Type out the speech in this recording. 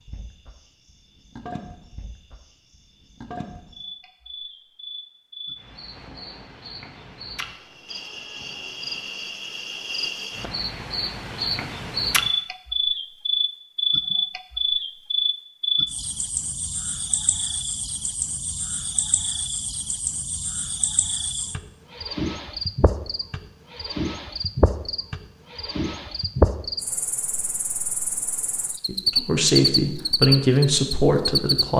Or safety, but in giving support to the decline.